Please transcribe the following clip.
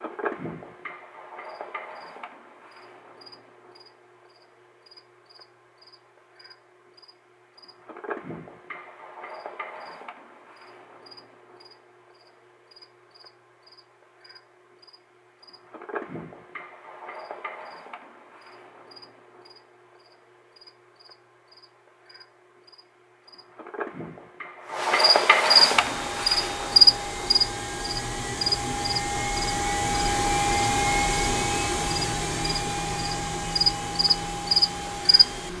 (no speech)